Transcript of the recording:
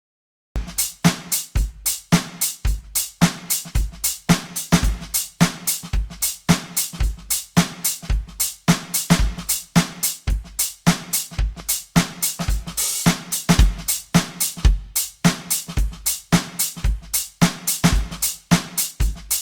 (no speech)